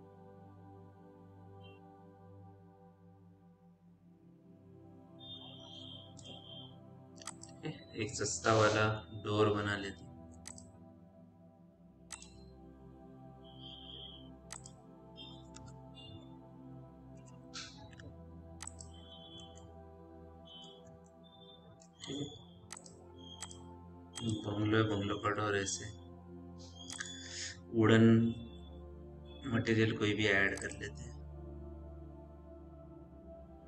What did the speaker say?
एक सस्ता वाला डोर बना लेते हैं। बंगलो का डोर ऐसे वुडन मटेरियल कोई भी ऐड कर लेते हैं।